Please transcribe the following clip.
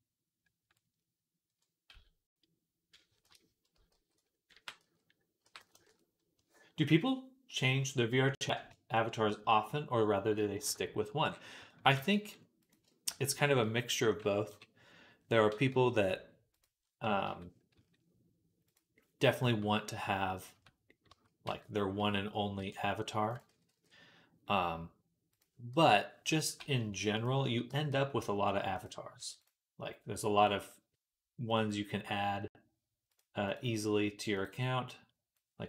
Do people change their VR chat avatars often, or rather do they stick with one? I think it's kind of a mixture of both. There are people that definitely want to have like their one and only avatar. But just in general, you end up with a lot of avatars. Like there's a lot of ones you can add easily to your account. Like